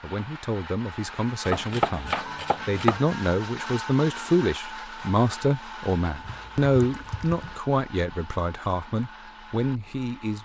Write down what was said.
When he told them of his conversation with Hans, they did not know which was the most foolish, master or man. "No, not quite yet," replied Halfman. "When he is